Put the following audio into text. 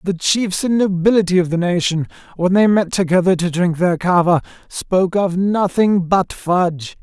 The chiefs and nobility of the nation, when they met together to drink their kava, spoke of nothing but fudge.